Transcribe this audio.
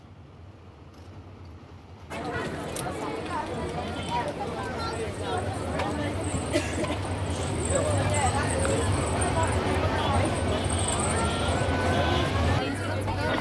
(no speech)